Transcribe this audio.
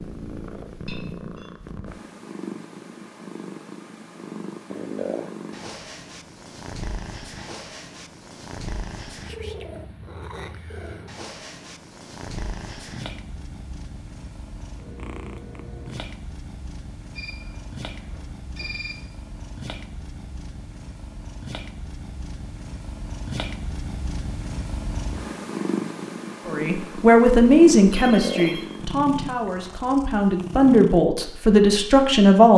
Where with amazing chemistry, Tom Towers compounded thunderbolts for the destruction of all